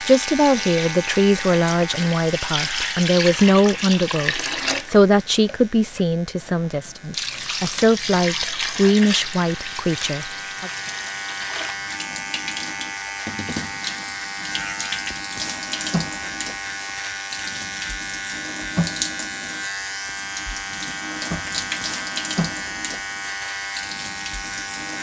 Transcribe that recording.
Just about here the trees were large and wide apart, and there was no undergrowth, so that she could be seen to some distance, a sylph-like, greenish-white creature.